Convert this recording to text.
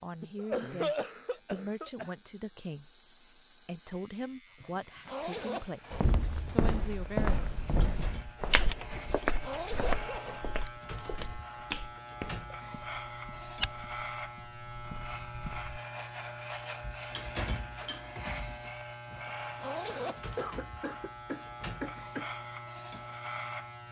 On hearing this, the merchant went to the king and told him what had taken place. So when Cleoparis